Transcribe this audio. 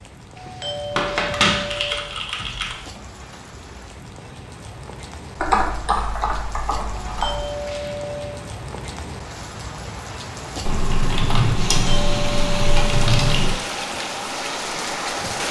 (no speech)